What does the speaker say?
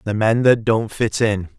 The men that don't fit in.